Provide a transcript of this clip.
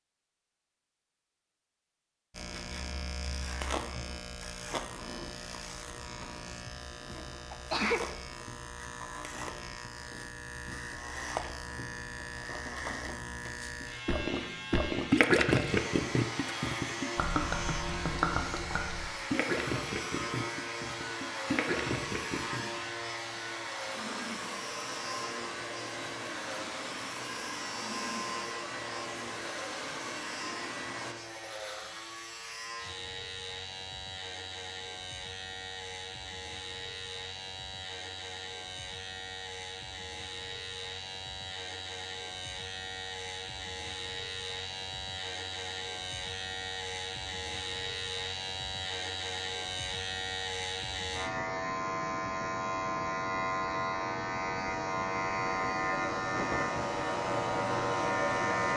(no speech)